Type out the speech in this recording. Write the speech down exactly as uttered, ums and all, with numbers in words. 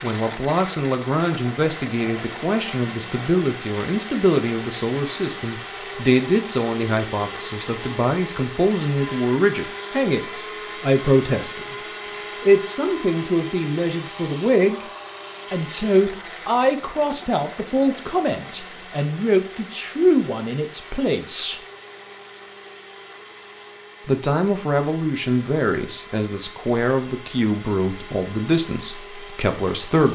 When Laplace and Lagrange investigated the question of the stability or instability of the solar system, they did so on the hypothesis that the bodies composing it were rigid. Hang it, I protested. It's something to have been measured for the wig. And so I crossed out the false comment and wrote the true one in its place. The time of revolution varies as the square of the cube root of the distance, Kepler's third